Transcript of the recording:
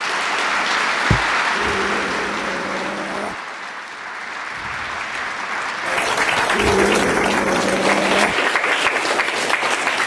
(no speech)